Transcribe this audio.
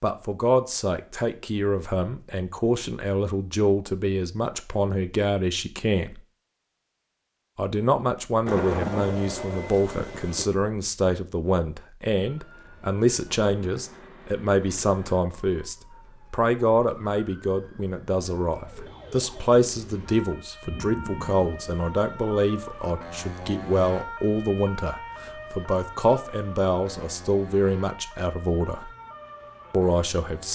But for God's sake, take care of him, and caution our little Jewel to be as much upon her guard as she can. I do not much wonder we have no news from the Baltic, considering the state of the wind, and, unless it changes, it may be some time first. Pray God it may be good when it does arrive. This place is the devil's for dreadful colds, and I don't believe I should get well all the winter, for both cough and bowels are still very much out of order, or I shall have